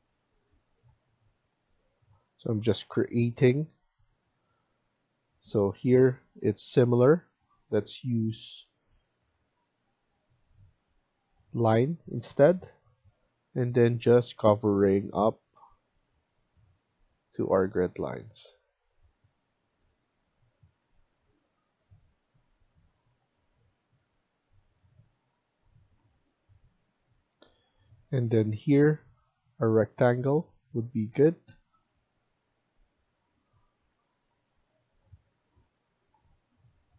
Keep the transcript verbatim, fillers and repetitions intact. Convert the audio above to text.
So I'm just creating. So here it's similar. Let's use line instead, and then just covering up to our grid lines. And then here a rectangle would be good.